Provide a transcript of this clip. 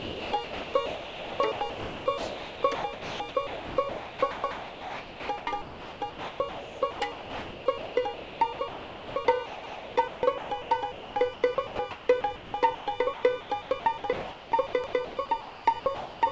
(no speech)